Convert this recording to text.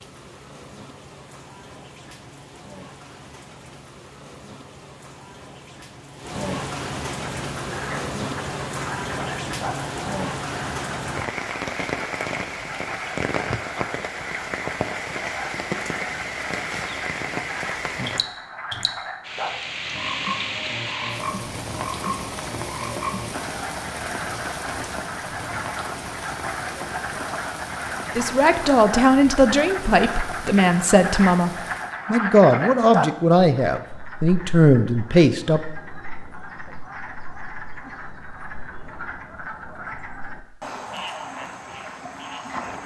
This ragdoll down into the drain pipe, the man said to Mama. My God, what object would I have? Then he turned and paced up.